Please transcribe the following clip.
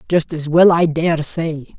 just as well I dare say.